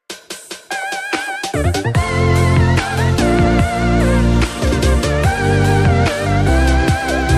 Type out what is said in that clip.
(no speech)